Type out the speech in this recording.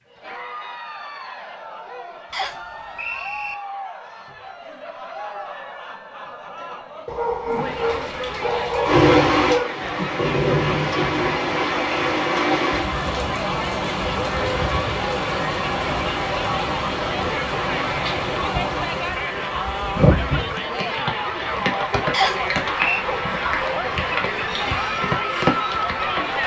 (no speech)